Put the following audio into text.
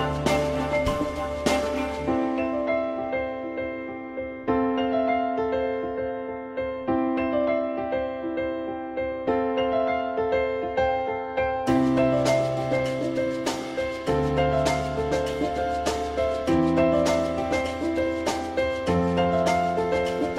(no speech)